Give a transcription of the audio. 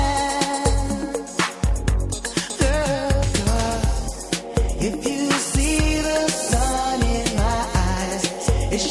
(no speech)